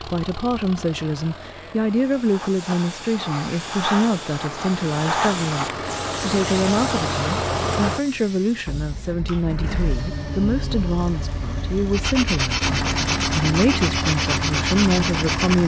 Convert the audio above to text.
Quite apart from socialism, the idea of local administration is pushing out that of centralized government. To take a remarkable point, in the French Revolution of 1793, the most advanced party was centralized. In the latest French Revolution, that of the Commune